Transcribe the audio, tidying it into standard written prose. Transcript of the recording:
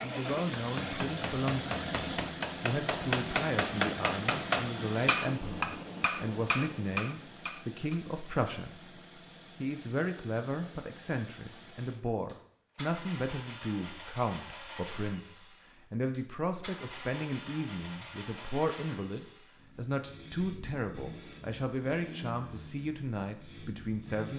Zowel known Prince Columcille, who had to retire from the army under the late Emperor, and was nicknamed the King of Prussia. He is very clever but eccentric, and a bore, with nothing better to do, count (or prince), and the prospect of spending an evening with a poor invalid is not too terrible, I shall be very charmed to see you to night between 7